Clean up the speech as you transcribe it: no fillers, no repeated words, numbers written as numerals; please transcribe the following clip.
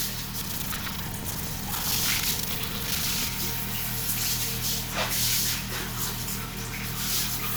(no speech)